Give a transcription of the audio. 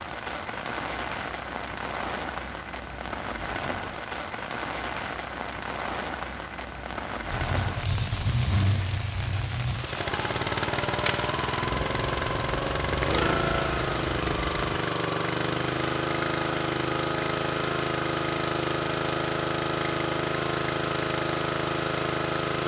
(no speech)